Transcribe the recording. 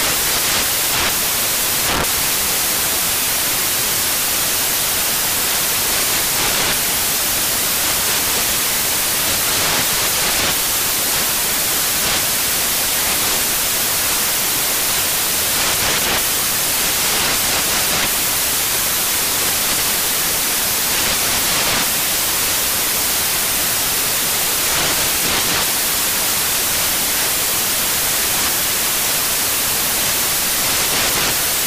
(no speech)